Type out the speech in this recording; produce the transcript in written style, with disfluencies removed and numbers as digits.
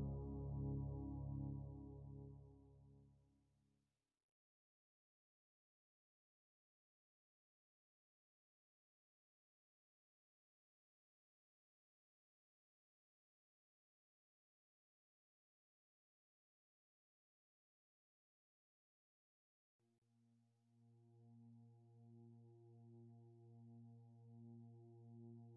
(no speech)